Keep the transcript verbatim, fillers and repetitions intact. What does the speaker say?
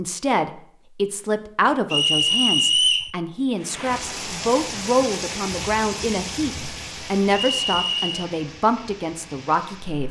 Instead, it slipped out of Ojo's hands, and he and Scraps both rolled upon the ground in a heap and never stopped until they bumped against the rocky cave.